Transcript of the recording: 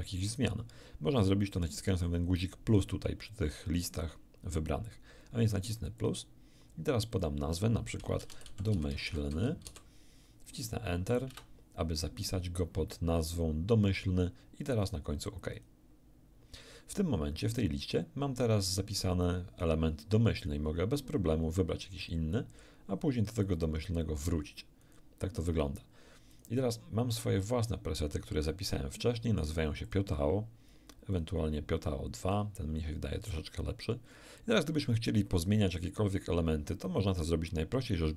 jakichś zmian. Można zrobić to naciskając na ten guzik plus tutaj przy tych listach wybranych. A więc nacisnę plus i teraz podam nazwę, na przykład domyślny. Wcisnę Enter, aby zapisać go pod nazwą domyślny i teraz na końcu OK. W tym momencie, w tej liście, mam teraz zapisany element domyślny i mogę bez problemu wybrać jakiś inny, a później do tego domyślnego wrócić. Tak to wygląda. I teraz mam swoje własne presety, które zapisałem wcześniej, nazywają się Piotao, ewentualnie Piotao 2, ten mi się wydaje troszeczkę lepszy. I teraz gdybyśmy chcieli pozmieniać jakiekolwiek elementy, to można to zrobić najprościej rzecz